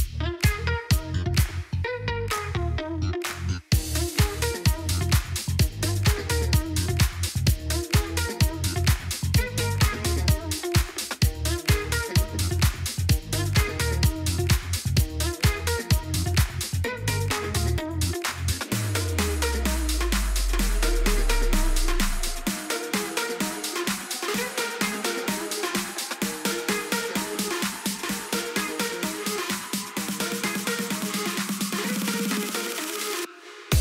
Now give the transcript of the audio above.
(no speech)